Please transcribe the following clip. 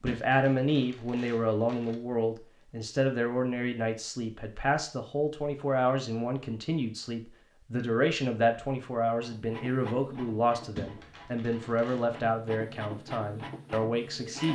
But if Adam and Eve, when they were alone in the world, instead of their ordinary night's sleep, had passed the whole 24 hours in one continued sleep, the duration of that 24 hours had been irrevocably lost to them, and been forever left out of their account of time. Their awake succeeded